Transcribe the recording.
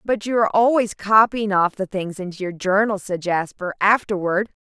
But you are always copying off the things into your journal, said Jasper. Afterward,